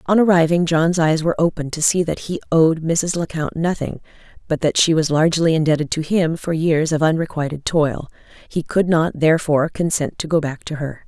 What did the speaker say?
On arriving, John's eyes were opened to see that he owed Mrs. Lecount nothing, but that she was largely indebted to him for years of unrequited toil. He could not, therefore, consent to go back to her.